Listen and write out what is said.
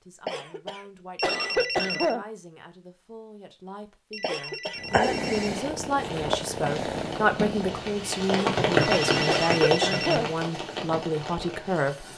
his eye, the round white rising out of the full yet lithe figure, moving so slightly as she spoke, not breaking the cold serene of her face with a variation from one lovely haughty curve,